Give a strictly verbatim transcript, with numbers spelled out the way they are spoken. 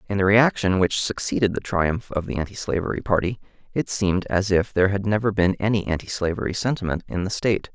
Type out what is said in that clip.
In the reaction which succeeded the triumph of the anti-slavery party, it seemed as if there had never been any anti-slavery sentiment in the state.